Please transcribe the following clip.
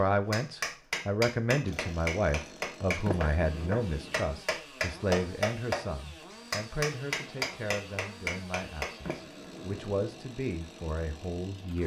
I went, I recommended to my wife, of whom I had no mistrust, the slave and her son, and prayed her to take care of them during my absence, which was to be for a whole year.